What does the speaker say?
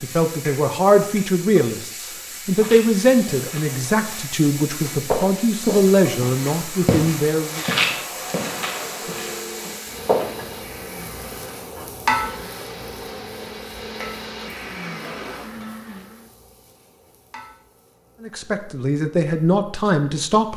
He felt that they were hard-featured realists, and that they resented an exactitude which was the produce of a leisure not within their... unexpectedly that they had not time to stop